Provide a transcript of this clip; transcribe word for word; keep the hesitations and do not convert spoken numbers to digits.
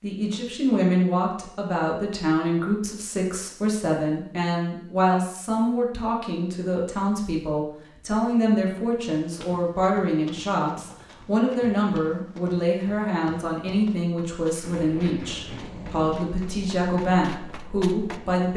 The Egyptian women walked about the town in groups of six or seven, and while some were talking to the townspeople, telling them their fortunes or bartering in shops, one of their number would lay her hands on anything which was within reach, called the Petit Jacobin, who, by the